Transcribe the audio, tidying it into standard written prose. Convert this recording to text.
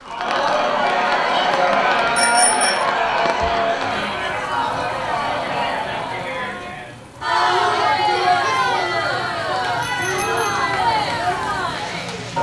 (no speech)